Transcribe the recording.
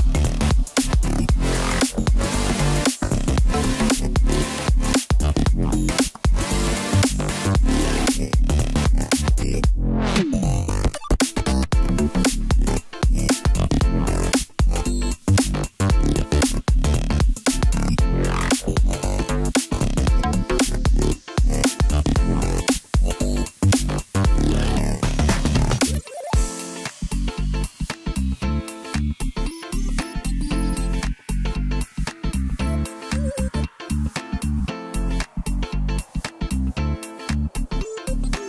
(no speech)